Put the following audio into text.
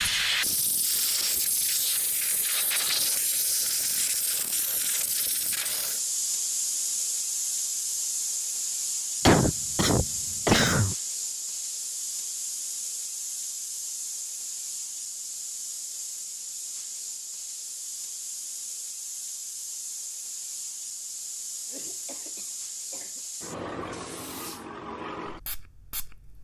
(no speech)